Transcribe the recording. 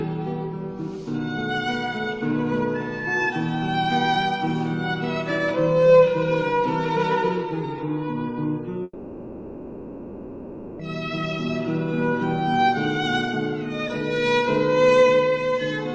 (no speech)